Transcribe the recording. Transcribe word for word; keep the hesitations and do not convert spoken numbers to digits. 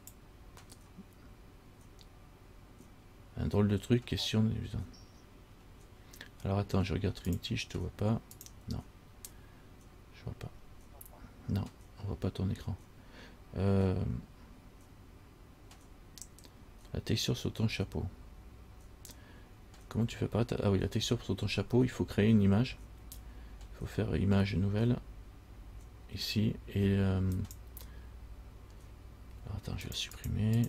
Un drôle de truc, question. Alors attends, je regarde Trinity, je te vois pas. Non. Je vois pas. Non, on voit pas ton écran. Euh... La texture sur ton chapeau. Comment tu fais apparaître? Ah oui, la texture sur ton chapeau, il faut créer une image. Il faut faire image nouvelle. Ici. Et... Euh... Alors, attends, je vais la supprimer.